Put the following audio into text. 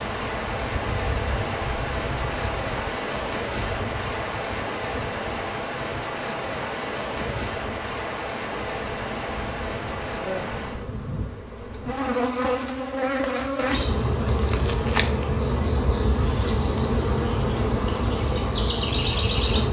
(no speech)